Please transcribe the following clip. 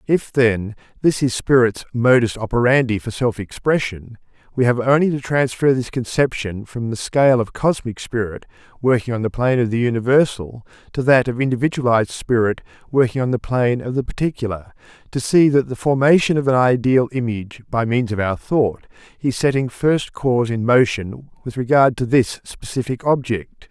If, then, this is spirit's modus operandi for self-expression, we have only to transfer this conception from the scale of cosmic spirit working on the plane of the universal to that of individualized spirit working on the plane of the particular, to see that the formation of an ideal image by means of our thought is setting first cause in motion with regard to this specific object.